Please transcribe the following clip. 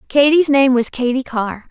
Katie's name was Katie Carr.